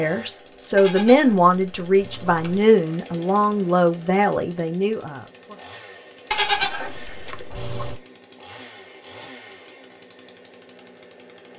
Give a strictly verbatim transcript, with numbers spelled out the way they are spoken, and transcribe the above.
theirs, so the men wanted to reach by noon a long, low valley they knew of.